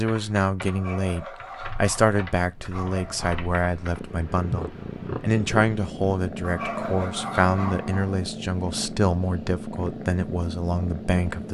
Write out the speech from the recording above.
It was now getting late. I started back to the lakeside where I had left my bundle, and in trying to hold a direct course, found the interlaced jungle still more difficult than it was along the bank of the